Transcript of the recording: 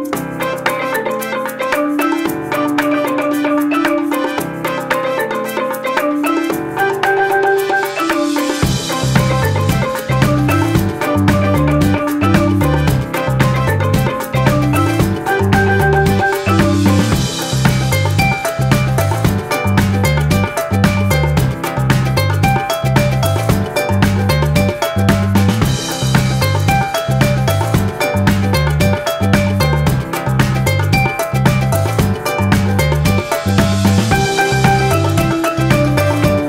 (no speech)